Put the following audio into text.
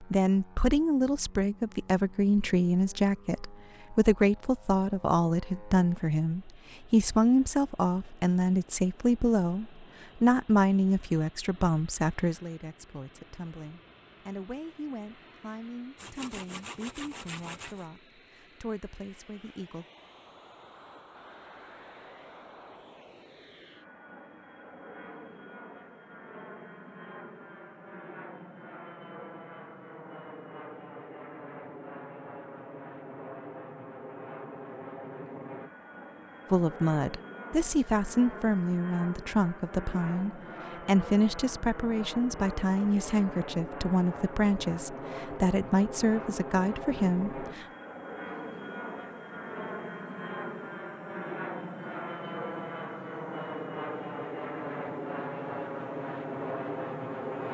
then putting a little sprig of the evergreen tree in his jacket, with a grateful thought of all it had done for him, he swung himself off and landed safely below, not minding a few extra bumps after his late exploits at tumbling. And away he went, climbing, tumbling, leaping from rock to rock, toward the place where the eagle full of mud. This he fastened firmly around the trunk of the pine, and finished his preparations by tying his handkerchief to one of the branches, that it might serve as a guide for him